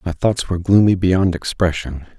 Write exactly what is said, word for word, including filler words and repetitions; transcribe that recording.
My thoughts were gloomy beyond expression.